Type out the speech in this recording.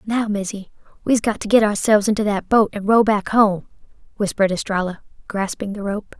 "Now, Missy, we's got to get ourselves into that boat and row back home," whispered Estralla, grasping the rope.